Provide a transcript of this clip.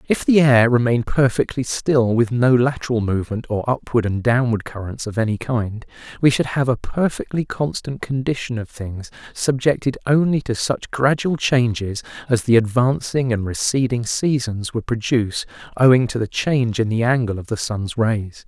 If the air remained perfectly still with no lateral movement or upward and downward currents of any kind, we should have a perfectly constant condition of things, subjected only to such gradual changes as the advancing and receding seasons would produce owing to the change in the angle of the sun's rays.